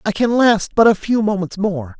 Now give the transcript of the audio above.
I can last but a few moments more.